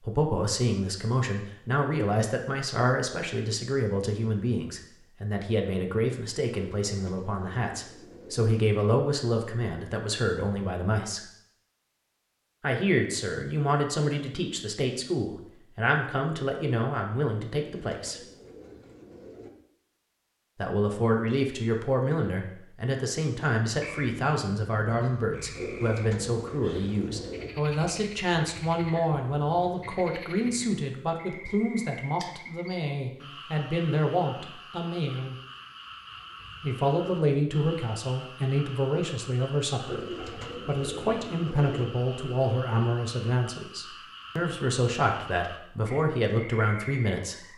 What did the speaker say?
Opopo, seeing this commotion, now realized that mice are especially disagreeable to human beings, and that he had made a grave mistake in placing them upon the hats, so he gave a low whistle of command that was heard only by the mice. "I heerd, sir, you wanted somebody to teach the state school, and I'm come to let you know I'm willing to take the place." "That will afford relief to your poor milliner, and at the same time set free thousands of our darling birds who have been so cruelly used." For thus it chanced one morn, when all the court, green-suited, but with plumes that mocked the May, had been their wont a-maying. He followed the lady to her castle, and ate voraciously of her supper, but was quite impenetrable to all her amorous advances. Nerves were so shocked that, before he had looked around 3 minutes,